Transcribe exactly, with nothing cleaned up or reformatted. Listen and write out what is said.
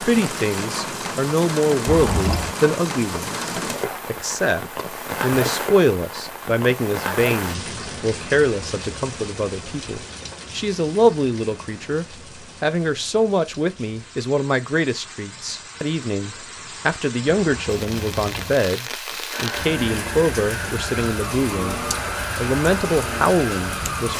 Pretty things are no more worldly than ugly ones, except when they spoil us by making us vain or careless of the comfort of other people. She is a lovely little creature. Having her so much with me is one of my greatest treats. That evening, after the younger children were gone to bed, and Katie and Clover were sitting in the blue room, a lamentable howling was